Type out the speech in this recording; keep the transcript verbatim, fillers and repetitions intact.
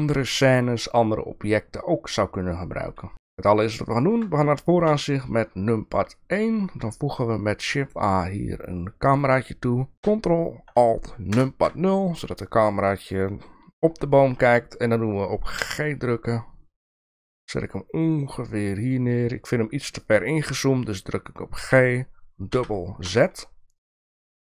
andere scènes, andere objecten ook zou kunnen gebruiken. Het allereerste wat we gaan doen, we gaan naar het vooraanzicht met numpad één. Dan voegen we met shift A hier een cameraatje toe. control alt numpad nul, zodat het cameraatje op de boom kijkt. En dan doen we op G drukken. Zet ik hem ongeveer hier neer. Ik vind hem iets te ver ingezoomd, dus druk ik op G, dubbel Z.